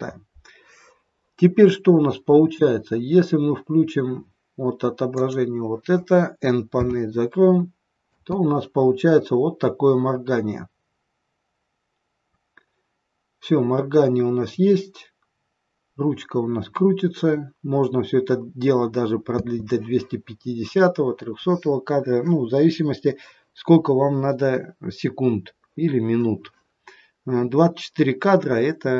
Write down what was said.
ставим. Теперь что у нас получается? Если мы включим вот отображение вот это, N-панель закроем, то у нас получается вот такое моргание. Все, моргание у нас есть. Ручка у нас крутится. Можно все это дело даже продлить до 250-го, 300-го кадра. Ну, в зависимости, сколько вам надо секунд или минут. 24 кадра — это